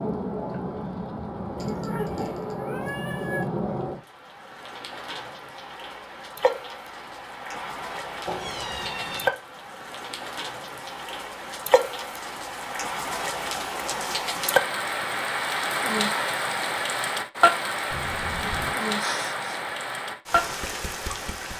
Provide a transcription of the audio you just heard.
(no speech)